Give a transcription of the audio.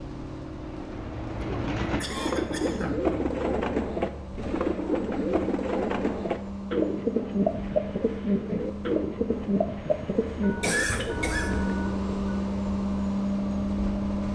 (no speech)